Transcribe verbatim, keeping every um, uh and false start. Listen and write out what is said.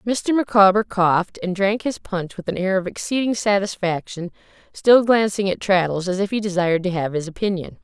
Mister Micawber coughed and drank his punch with an air of exceeding satisfaction, still glancing at Traddles as if he desired to have his opinion.